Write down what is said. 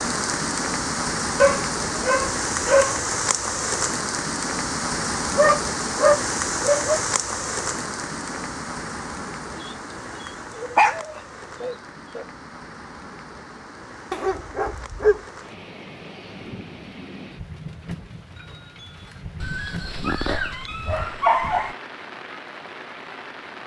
(no speech)